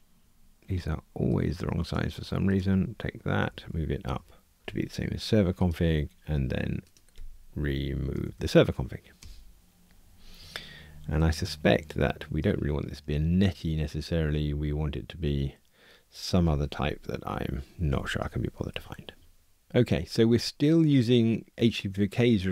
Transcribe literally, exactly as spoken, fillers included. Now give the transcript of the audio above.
These are always the wrong size for some reason. Take that, move it up to be the same as server config, and then remove the server config. And I suspect that we don't really want this to be a netty necessarily. We want it to be some other type that I'm not sure I can be bothered to find. Okay, so we're still using H T T P for K's